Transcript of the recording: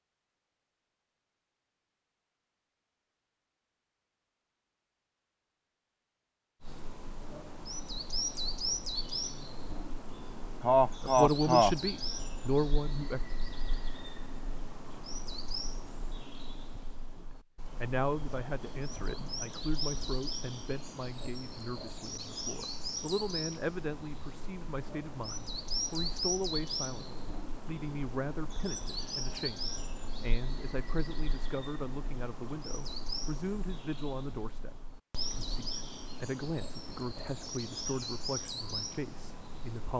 Cough, cough, what a woman should be, nor one who... And now that I had to answer it, I cleared my throat and bent my gaze nervously on the floor. The little man evidently perceived my state of mind, for he stole away silently, leaving me rather penitent and ashamed, and, as I presently discovered on looking out of the window, resumed his vigil on the doorstep. Conceit, and a glance at the grotesquely distorted reflection of my face in the